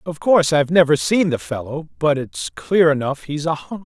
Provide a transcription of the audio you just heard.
Of course, I've never seen the fellow, but it's clear enough he's a hunk.